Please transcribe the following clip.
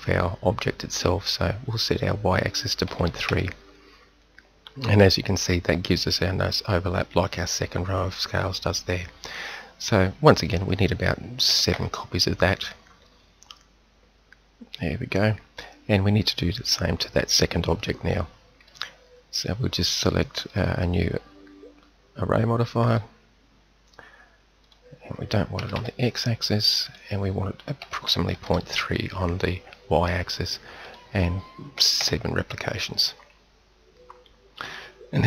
for our object itself. So we'll set our y-axis to 0.3, and as you can see, that gives us our nice overlap like our second row of scales does there. So once again, we need about 7 copies of that. There we go, and we need to do the same to that second object now. So we'll just select a new array modifier, and we don't want it on the x-axis, and we want it approximately 0.3 on the y-axis, and 7 replications.